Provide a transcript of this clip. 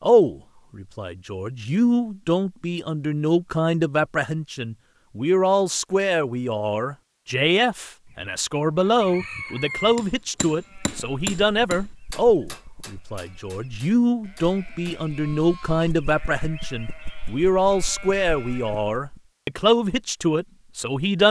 "Oh," replied George, "you don't be under no kind of apprehension. We're all square, we are. J.F. and a score below, with a clove hitched to it, so he done ever." "Oh," replied George, "you don't be under no kind of apprehension. We're all square, we are. A clove hitched to it, so he done